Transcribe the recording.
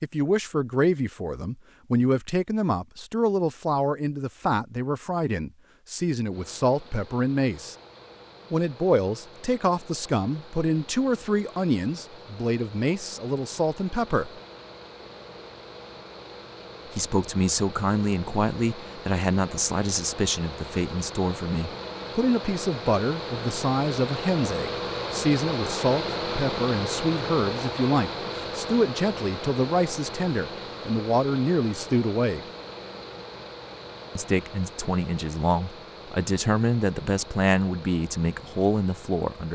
If you wish for gravy for them, when you have taken them up, stir a little flour into the fat they were fried in. Season it with salt, pepper, and mace. When it boils, take off the scum, put in 2 or 3 onions, a blade of mace, a little salt and pepper. He spoke to me so kindly and quietly that I had not the slightest suspicion of the fate in store for me. Put in a piece of butter of the size of a hen's egg. Season it with salt, pepper, and sweet herbs if you like. Stew it gently till the rice is tender and the water nearly stewed away. Thick and 20 inches long. I determined that the best plan would be to make a hole in the floor under